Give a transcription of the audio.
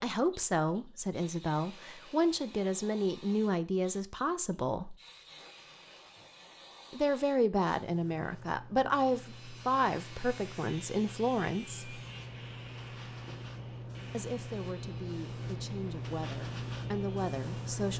I hope so, said Isabel. One should get as many new ideas as possible. They're very bad in America, but I've 5 perfect ones in Florence. As if there were to be a change of weather, and the weather, social